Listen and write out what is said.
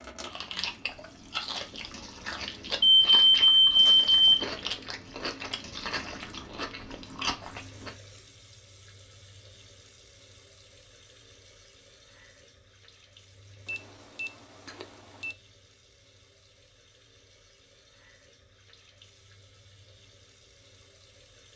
(no speech)